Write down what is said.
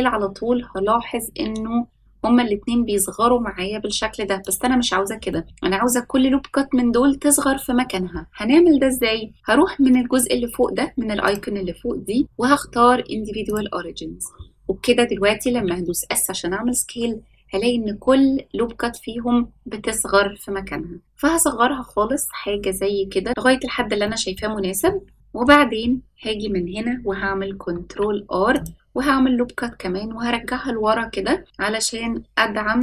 على طول هلاحظ انه هما الاتنين بيصغروا معايا بالشكل ده، بس انا مش عاوزة كده، انا عاوزة كل لوب كات من دول تصغر في مكانها. هنعمل ده ازاي؟ هروح من الجزء اللي فوق ده، من الايكون اللي فوق دي، وهختار individual origins، وبكده دلوقتي لما هدوس اس عشان اعمل سكيل هلاقي ان كل لوب كات فيهم بتصغر في مكانها. فهصغرها خالص حاجة زي كده لغاية الحد اللي انا شايفاه مناسب، وبعدين هاجي من هنا وهعمل كنترول ار وهعمل لوب كات كمان وهرجعها لورا كده علشان ادعم